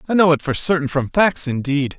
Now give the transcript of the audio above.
I know it for certain from facts indeed.